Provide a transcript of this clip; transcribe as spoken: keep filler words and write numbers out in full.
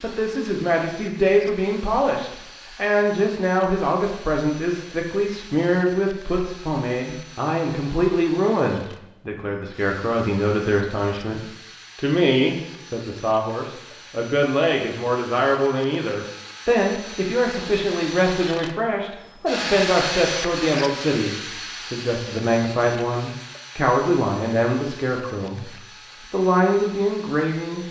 But this is his Majesty's day for being polished, and just now his august presence is thickly smeared with Putz pomade." "I am completely ruined," declared the Scarecrow, as he noted their astonishment. "To me," said the Sawhorse, "a good leg is more desirable than either." "Then, if you are sufficiently rested and refreshed, let us bend our steps toward the Emerald City," suggested the Magnified One, Cowardly Lion, and the Scarecrow. The lines of the engraving